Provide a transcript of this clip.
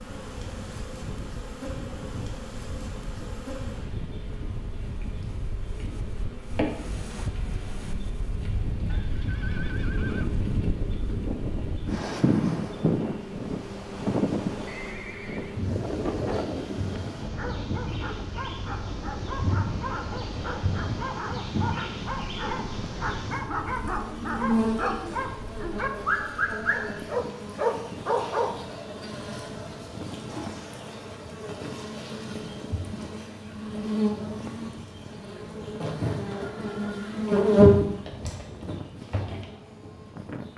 (no speech)